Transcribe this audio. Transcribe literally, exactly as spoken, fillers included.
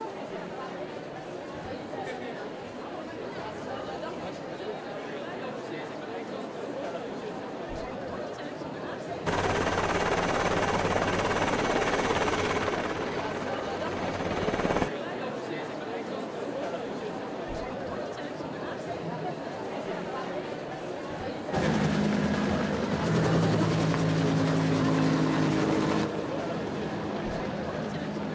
(no speech)